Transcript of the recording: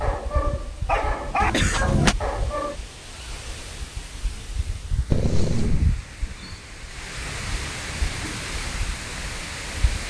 (no speech)